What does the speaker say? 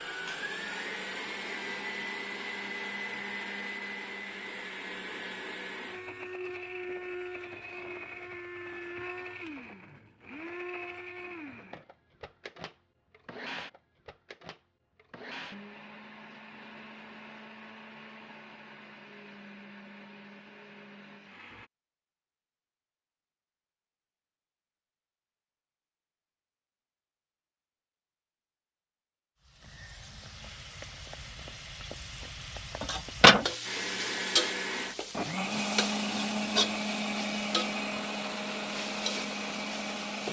(no speech)